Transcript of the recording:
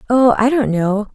Oh, I don't know.